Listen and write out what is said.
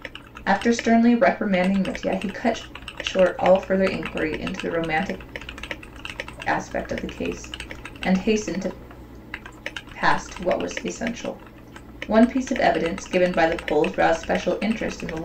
After sternly reprimanding Mitya, he cut short all further inquiry into the romantic aspect of the case, and hastened to pass to what was essential. One piece of evidence given by the Poles roused special interest in the